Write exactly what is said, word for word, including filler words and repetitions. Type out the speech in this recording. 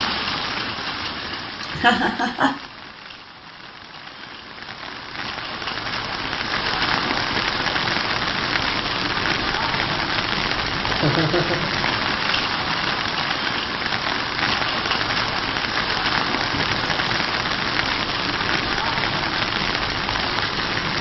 (no speech)